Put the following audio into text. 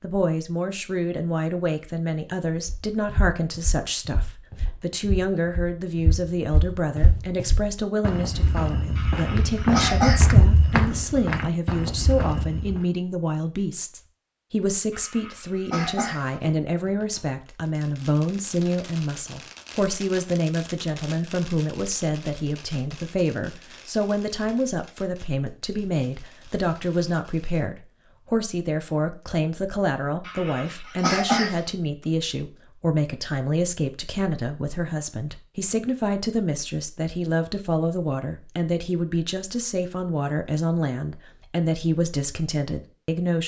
The boys, more shrewd and wide awake than many others, did not hearken to such stuff. The two younger heard the views of the elder brother, and expressed a willingness to follow him. "Let me take my shepherd's staff and the sling I have used so often in meeting the wild beasts." He was 6 feet 3 inches high, and in every respect a man of bone, sinew, and muscle. Horsey was the name of the gentleman from whom it was said that he obtained the favor, so when the time was up for the payment to be made, the doctor was not prepared. Horsey, therefore, claimed the collateral, the wife, and thus she had to meet the issue, or make a timely escape to Canada with her husband. He signified to the mistress that he loved to follow the water, and that he would be just as safe on water as on land, and that he was discontented.